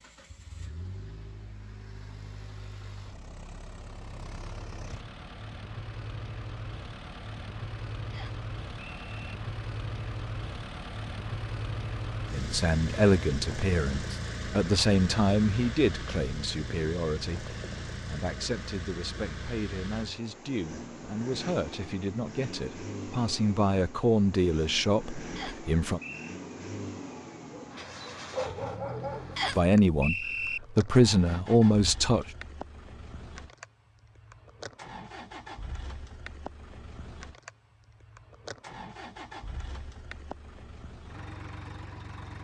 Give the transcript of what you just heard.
And elegant appearance. At the same time, he did claim superiority, and accepted the respect paid him as his due, and was hurt if he did not get it. Passing by a corn dealer's shop, in front by anyone, the prisoner almost touched